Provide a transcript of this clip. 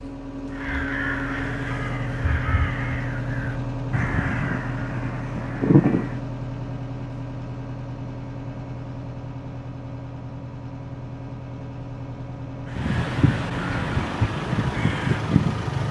(no speech)